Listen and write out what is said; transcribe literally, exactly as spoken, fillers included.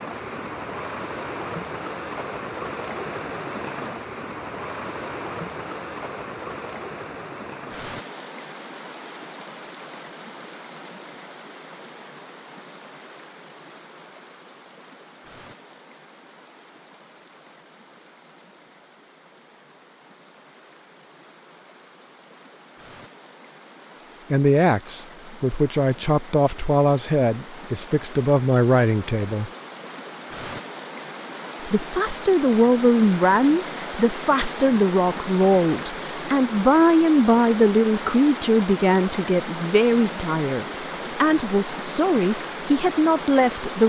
And the axe with which I chopped off Twala's head is fixed above my writing table. The faster the wolverine ran, the faster the rock rolled, and by and by the little creature began to get very tired, and was sorry he had not left the